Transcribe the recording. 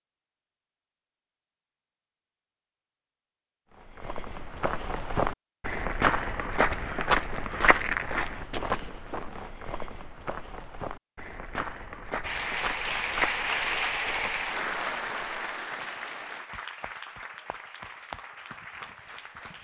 (no speech)